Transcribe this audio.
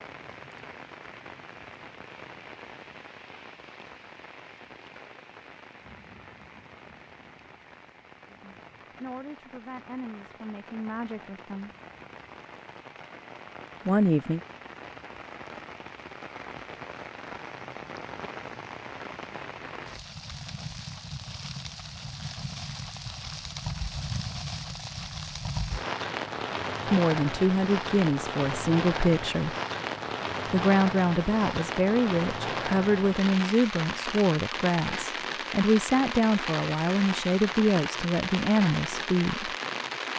In order to prevent enemies from making magic with them. One evening, more than 200 guineas for a single picture. The ground round about was very rich, covered with an exuberant sward of grass, and we sat down for a while in the shade of the oaks to let the animals feed.